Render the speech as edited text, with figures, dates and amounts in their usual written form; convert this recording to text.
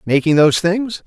making those things